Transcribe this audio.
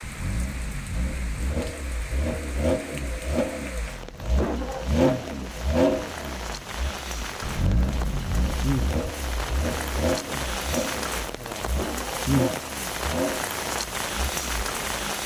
(no speech)